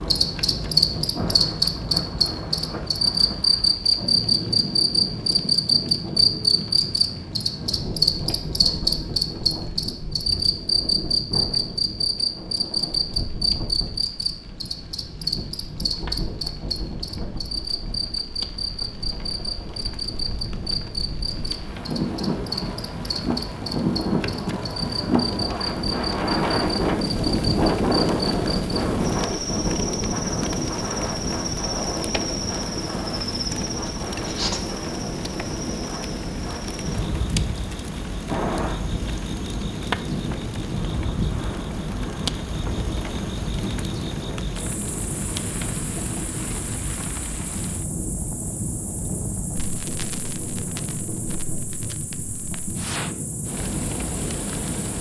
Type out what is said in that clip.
(no speech)